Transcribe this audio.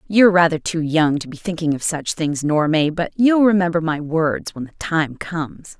You're rather too young to be thinking of such things, Norma, but you'll remember my words when the time comes.